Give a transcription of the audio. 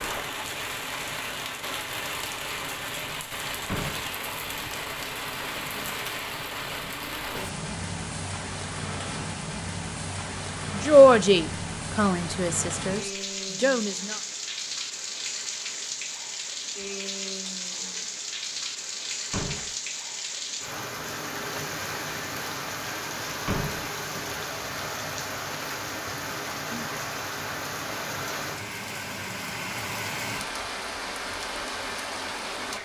Georgie, calling to his sisters. Joan is not.